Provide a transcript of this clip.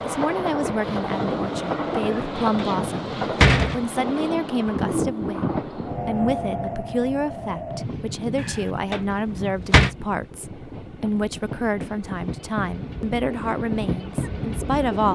This morning I was working at an orchard, bathed with plum blossom, when suddenly there came a gust of wind, and with it a peculiar effect which hitherto I had not observed in these parts, and which recurred from time to time. The embittered heart remains, in spite of all,